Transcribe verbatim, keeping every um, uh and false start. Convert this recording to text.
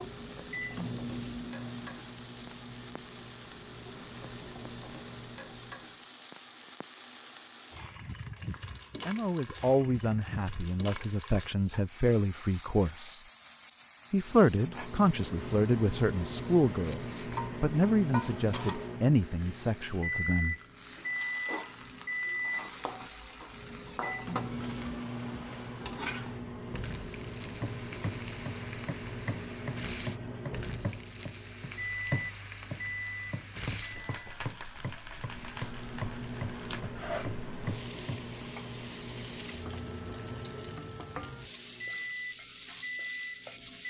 M O is always unhappy unless his affections have fairly free course. He flirted, consciously flirted with certain schoolgirls, but never even suggested anything sexual to them.